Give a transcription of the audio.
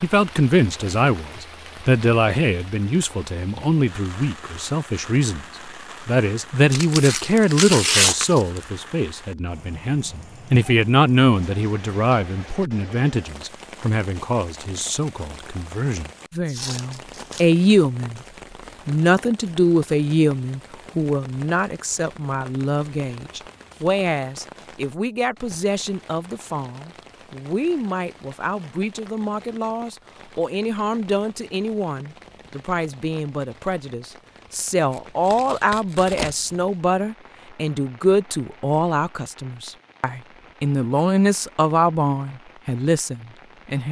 He felt convinced, as I was, that De la Haye had been useful to him only through weak or selfish reasons. That is, that he would have cared little for his soul if his face had not been handsome, and if he had not known that he would derive important advantages from having caused his so-called conversion. Very well. A yeoman. Nothing to do with a yeoman who will not accept my love gauge. Whereas, if we got possession of the farm, we might, without breach of the market laws or any harm done to anyone, the price being but a prejudice, sell all our butter as snow butter and do good to all our customers. I, in the loneliness of our barn, had listened